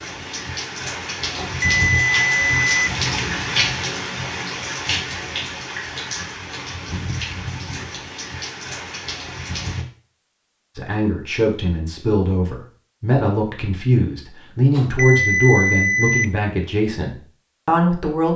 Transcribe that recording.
Anger choked him and spilled over. Meta looked confused, leaning towards the door, then looking back at Jason. On with the world